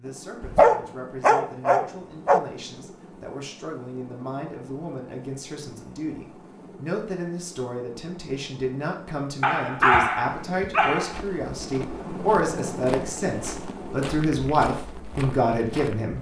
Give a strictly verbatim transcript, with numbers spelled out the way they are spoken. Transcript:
The serpent's horns represent the natural inclinations that were struggling in the mind of the woman against her sense of duty. Note that in this story, the temptation did not come to man through his appetite or his curiosity or his aesthetic sense, but through his wife, whom God had given him.